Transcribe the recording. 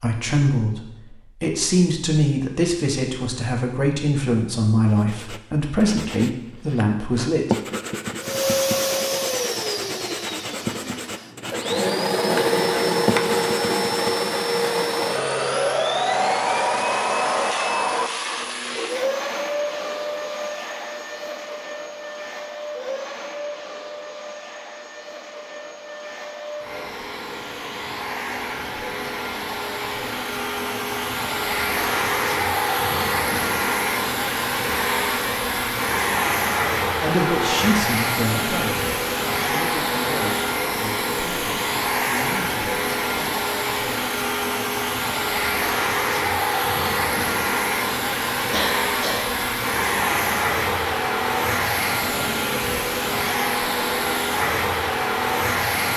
I trembled. It seemed to me that this visit was to have a great influence on my life, and presently the lamp was lit. And of which she seemed very proud.